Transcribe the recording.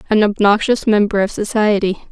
an obnoxious member of society.